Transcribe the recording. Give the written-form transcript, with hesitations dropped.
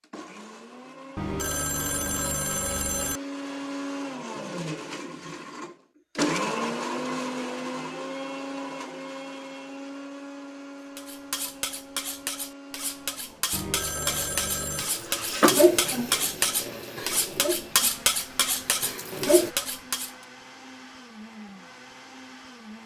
(no speech)